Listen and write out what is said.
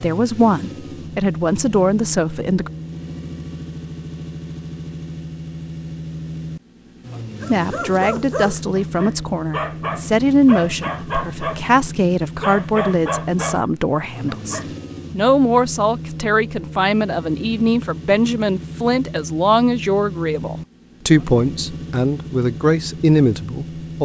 There was one. It had once adorned the sofa in the... Nap dragged it dustily from its corner, setting in motion a perfect cascade of cardboard lids and some door handles. No more solitary confinement of an evening for Benjamin Flint as long as you're agreeable. 2 points, and with a grace inimitable,